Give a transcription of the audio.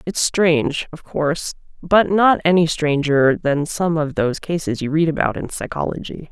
It's strange, of course, but not any stranger than some of those cases you read about in psychology.